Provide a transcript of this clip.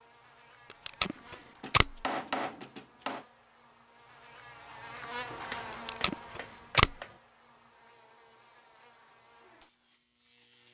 (no speech)